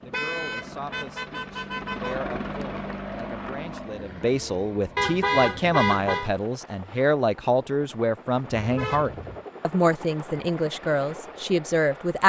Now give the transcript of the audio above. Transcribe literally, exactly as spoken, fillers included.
The girl is soft of speech, fair of form, like a branchlet of basil, with teeth like chamomile petals and hair like halters wherefrom to hang heart. Of more things than English girls, she observed with